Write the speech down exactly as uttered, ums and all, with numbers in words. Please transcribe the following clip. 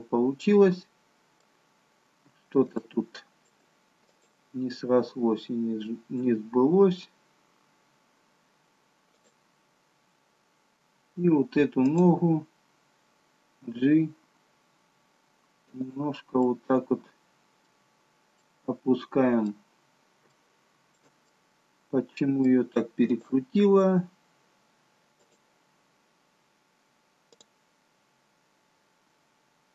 получилось. Что-то тут не срослось и не, не сбылось. И вот эту ногу G немножко вот так вот опускаем. Почему ее так перекрутило?